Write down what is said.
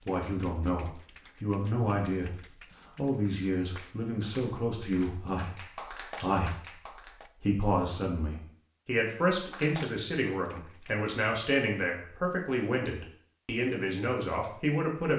Why, you don't know. You have no idea. All these years, living so close to you, I—" He paused suddenly. He had frisked into the sitting room, and was now standing there, perfectly winded. The end of his nose off, he would have put a